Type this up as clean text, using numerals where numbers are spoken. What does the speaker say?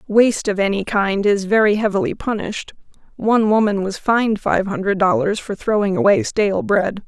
Waste of any kind is very heavily punished. One woman was fined $500 for throwing away stale bread.